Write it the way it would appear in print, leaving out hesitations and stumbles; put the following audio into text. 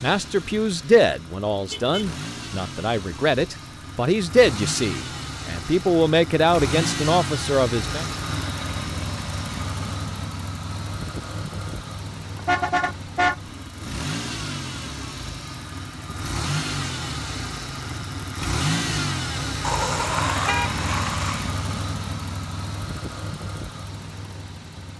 Master Pew's dead when all's done. Not that I regret it, but he's dead, you see, and people will make it out against an officer of his men.